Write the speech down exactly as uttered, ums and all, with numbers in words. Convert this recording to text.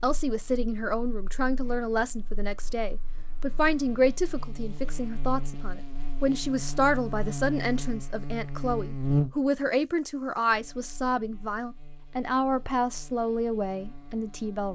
Elsie was sitting in her own room trying to learn a lesson for the next day, but finding great difficulty in fixing her thoughts upon it, when she was startled by the sudden entrance of Aunt Chloe, who, with her apron to her eyes, was sobbing violently. An hour passed slowly away, and the tea bell rang.